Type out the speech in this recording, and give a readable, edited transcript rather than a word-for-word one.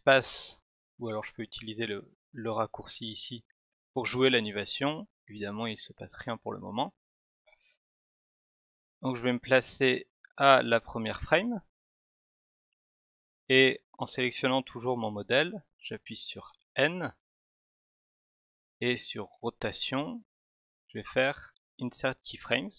passe, ou alors je peux utiliser le raccourci ici pour jouer l'animation. Évidemment, il ne se passe rien pour le moment. Donc je vais me placer à la première frame. Et en sélectionnant toujours mon modèle, j'appuie sur N. Et sur rotation, je vais faire Insert Keyframes.